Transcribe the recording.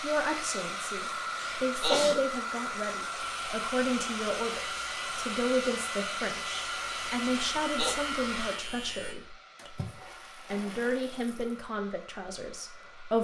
Your Excellency, they say they have got ready, according to your order, to go against the French, and they shouted something about treachery and dirty hempen convict trousers.